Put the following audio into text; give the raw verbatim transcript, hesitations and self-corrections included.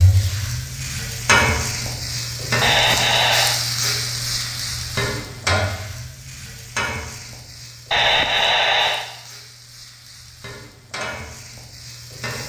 (no speech)